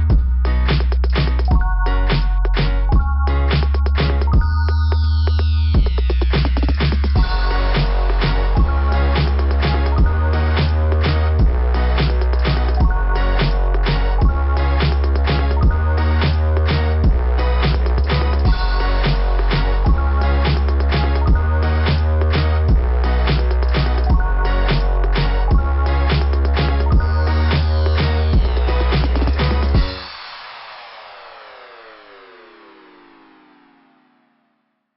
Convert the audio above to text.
(no speech)